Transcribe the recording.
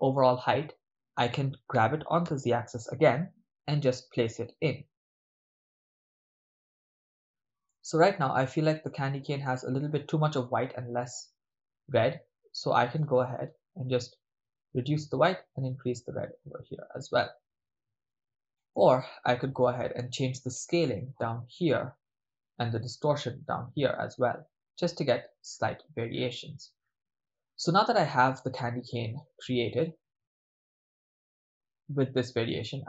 overall height, I can grab it on the z-axis again and just place it in. So right now I feel like the candy cane has a little bit too much of white and less red, so I can go ahead and just reduce the white and increase the red over here as well. Or I could go ahead and change the scaling down here and the distortion down here as well, just to get slight variations. So now that I have the candy cane created with this variation,